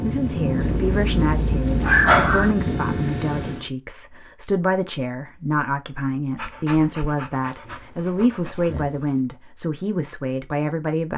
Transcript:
Mrs. Hare, feverish in attitude, a burning spot on her delicate cheeks, stood by the chair, not occupying it. The answer was that, as a leaf was swayed by the wind, so he was swayed by everybody about.